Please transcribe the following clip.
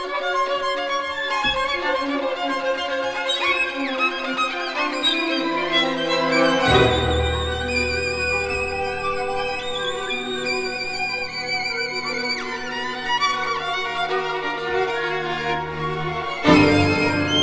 (no speech)